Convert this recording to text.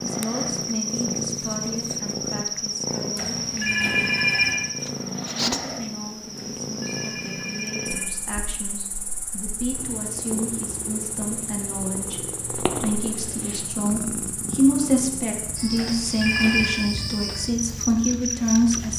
Slots may be studies and practice by working in all the reasons of the Creator's actions. The bee to assume his wisdom and knowledge and gives to the strong. He must expect these same conditions to exist when he returns as